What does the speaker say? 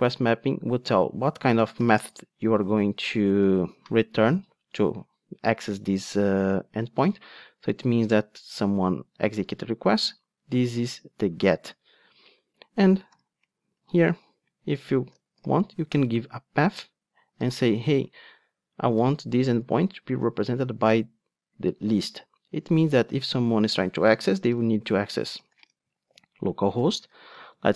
request mapping will tell what kind of method you are going to return to access this endpoint. So it means that someone executed a request. This is the get. And here, if you want, you can give a path and say, hey, I want this endpoint to be represented by the list. It means that if someone is trying to access, they will need to access localhost. Let's